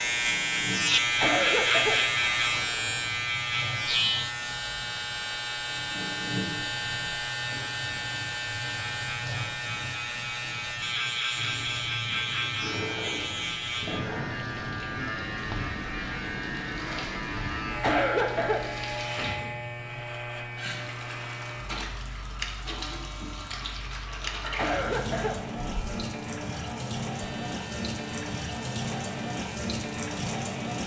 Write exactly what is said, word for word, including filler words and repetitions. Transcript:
(no speech)